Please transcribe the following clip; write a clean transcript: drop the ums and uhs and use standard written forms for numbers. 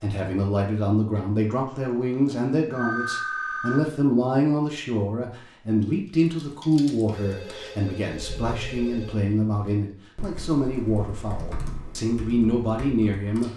and having alighted on the ground, they dropped their wings and their garments, and left them lying on the shore, and leaped into the cool water, and began splashing and playing about in it, like so many waterfowl. Seemed to be nobody near him,